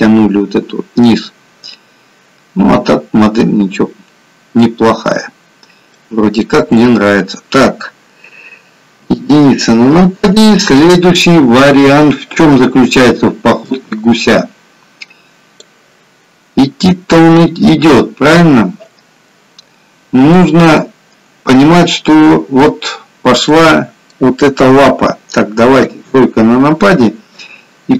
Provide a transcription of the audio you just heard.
тянули вот этот вот низ. Ну, а так модель ничего, неплохая. Вроде как мне нравится. Так, единица. Ну, нам поднять следующий вариант. В чем заключается в походке гуся? Идти-то он идет, правильно? Нужно понимать, что вот пошла вот эта лапа. Так, давайте только на нападе. И